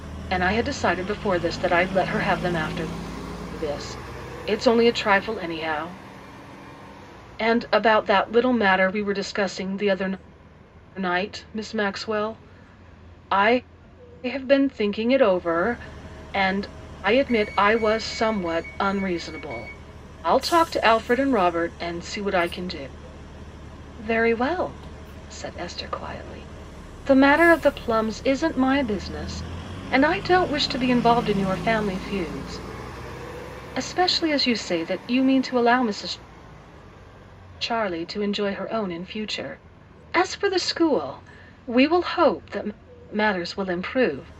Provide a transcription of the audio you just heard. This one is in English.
And I had decided before this that I'd let her have them after this. It's only a trifle anyhow. And about that little matter we were discussing the other night, Miss Maxwell, I have been thinking it over, and I admit I was somewhat unreasonable. I'll talk to Alfred and Robert and see what I can do. Very well, said Esther quietly. The matter of the plums isn't my business, and I don't wish to be involved in your family feuds. Especially as you say that you mean to allow Mrs. Charlie to enjoy her own in future. As for the school, we will hope that matters will improve.